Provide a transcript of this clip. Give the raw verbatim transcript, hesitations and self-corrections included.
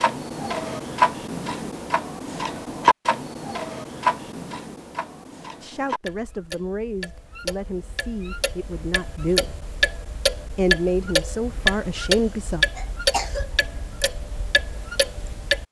Shout the rest of them raised, let him see it would not do, and made him so far ashamed beside.